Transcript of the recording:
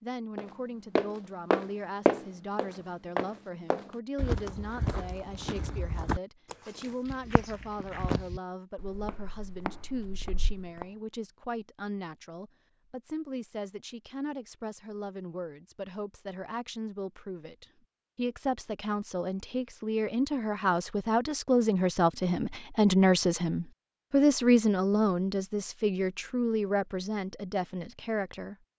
Then, when according to the old drama, Lear asks his daughters about their love for him, Cordelia does not say, as Shakespeare has it, that she will not give her father all her love, but will love her husband too should she marry, which is quite unnatural, but simply says that she cannot express her love in words, but hopes that her actions will prove it. She accepts the counsel and takes Lear into her house without disclosing herself to him, and nurses him. For this reason alone does this figure truly represent a definite character.